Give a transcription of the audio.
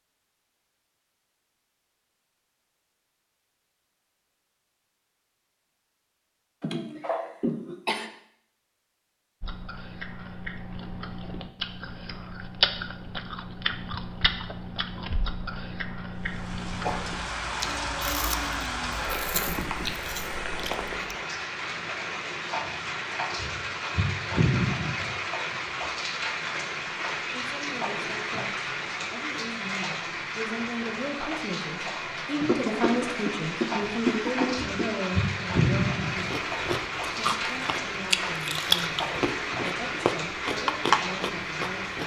resembling the real personages, even to the finest features, and can be filled to the heroines of the real